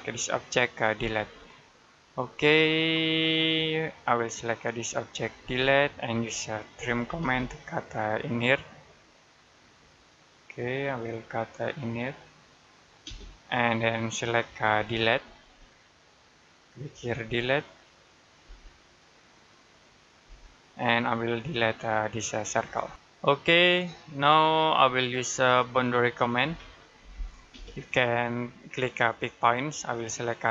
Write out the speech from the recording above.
this object delete. Okay, I will select this object delete and use a trim command to cut in here. Okay, I will cut in here and then select delete. Click here delete, and I will delete this circle. Okay, now I will use a boundary command. You can click pick points. I will select